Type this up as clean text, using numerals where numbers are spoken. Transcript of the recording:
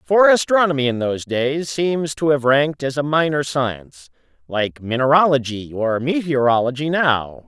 For astronomy in those days seems to have ranked as a minor science, like mineralogy or meteorology now.